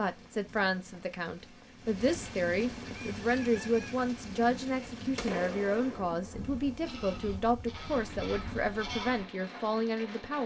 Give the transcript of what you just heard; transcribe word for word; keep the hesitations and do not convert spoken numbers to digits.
But, said Franz the Count, with this theory, which renders you at once judge and executioner of your own cause, it will be difficult to adopt a course that would forever prevent your falling under the power